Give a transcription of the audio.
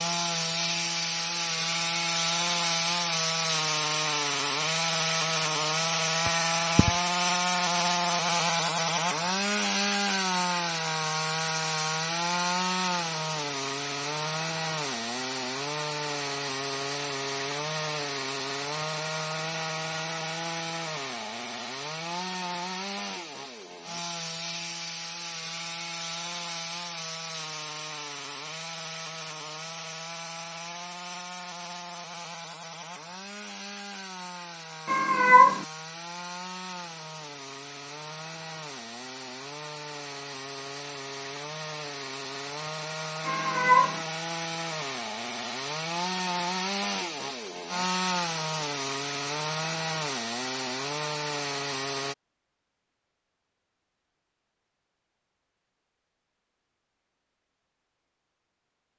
(no speech)